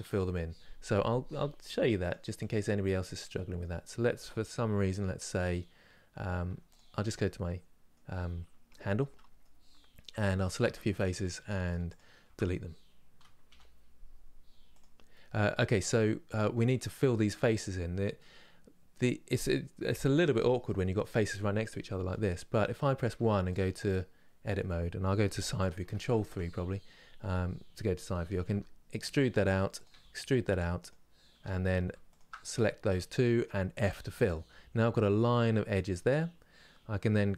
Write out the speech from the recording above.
to fill them in. So I'll show you that just in case anybody else is struggling with that. So let's, for some reason, let's say I'll just go to my handle and I'll select a few faces and delete them. Okay, so we need to fill these faces in. It's a little bit awkward when you've got faces right next to each other like this, but if I press 1 and go to edit mode, and I'll go to side view, Control 3 probably, to go to side view, I can extrude that out, and then select those two and F to fill. Now I've got a line of edges there. I can then